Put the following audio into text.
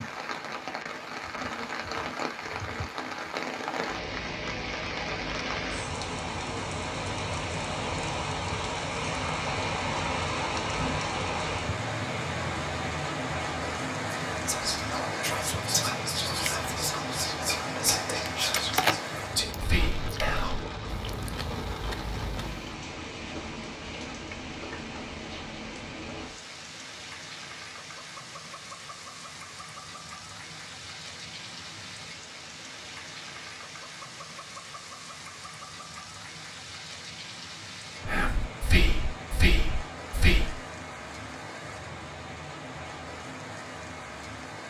(no speech)